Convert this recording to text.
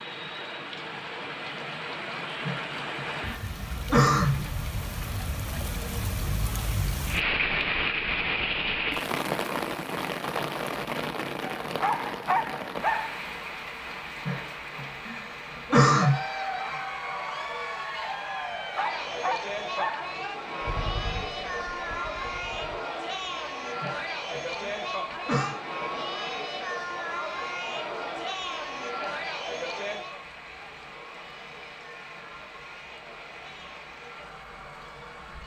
(no speech)